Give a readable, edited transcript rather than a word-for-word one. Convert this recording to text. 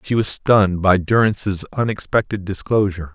She was stunned by Durance's unexpected disclosure.